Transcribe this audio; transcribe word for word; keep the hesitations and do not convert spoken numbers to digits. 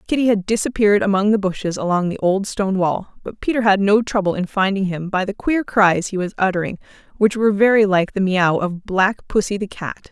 Kitty had disappeared among the bushes along the old stone wall, but Peter had no trouble in finding him by the queer cries he was uttering, which were very like the meow of Black Pussy the cat.